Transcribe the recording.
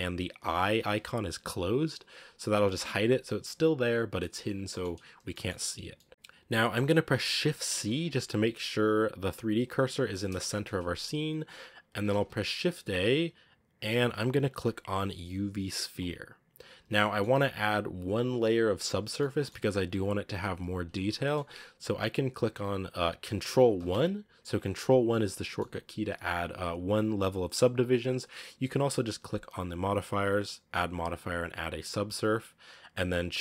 and the eye icon is closed. So that'll just hide it. So it's still there, but it's hidden so we can't see it. Now I'm going to press Shift-C just to make sure the 3D cursor is in the center of our scene. And then I'll press Shift-A and I'm going to click on UV Sphere. Now I want to add one layer of subsurface because I do want it to have more detail. So I can click on Control-1. So Control-1 is the shortcut key to add one level of subdivisions. You can also just click on the modifiers, add modifier and add a subsurf, and then